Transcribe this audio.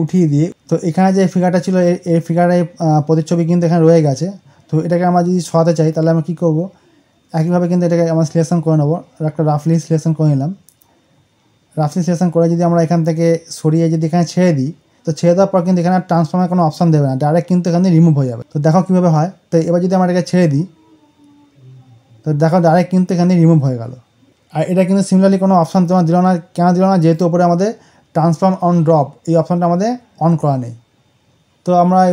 উঠিয়ে দিয়ে তো এখানে যে ফিগারটা ছিল এই ফিগারের প্রতিচ্ছবি কিন্তু এখানে রয়ে গেছে। তো এটাকে আমরা যদি সরাতে চাই তাহলে আমরা কী করবো, একইভাবে কিন্তু এটাকে আমরা সিলেকশন করে নেবো, একটা রাফলি সিলেকশন করে নিলাম। রাফলি সিলেকশন করে যদি আমরা এখান থেকে সরিয়ে যদি এখানে ছেড়ে দিই, তো ছেড়ে দেওয়ার পর কিন্তু এখানে ট্রান্সফর্মের কোনো অপশান দেবে না, ডাইরেক্ট কিন্তু এখান থেকে রিমুভ হয়ে যাবে। তো দেখো কীভাবে হয়। তো এবার যদি আমরা এটাকে ছেড়ে দিই তো দেখো ডাইরেক্ট কিন্তু এখান থেকে রিমুভ হয়ে গেল। আর এটা কিন্তু সিমিলারলি কোনো অপশান তোমার দিল না, কেন দিল না, যেহেতু ওপরে আমাদের ট্রান্সফর্ম অন ড্রপ এই অপশানটা আমাদের অন করা নেই। তো আমরা